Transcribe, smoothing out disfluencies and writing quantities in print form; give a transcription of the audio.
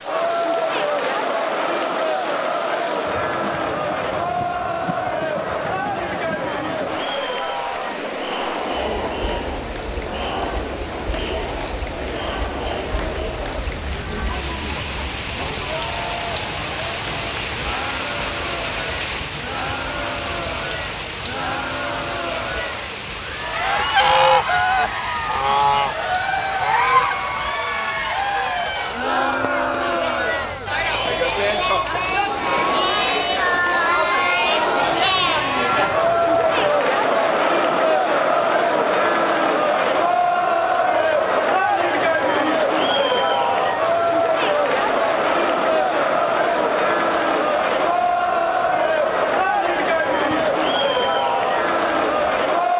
(no speech)